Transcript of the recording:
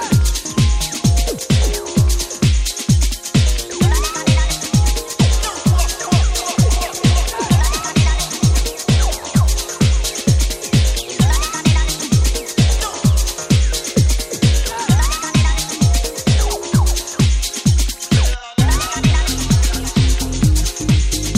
(no speech)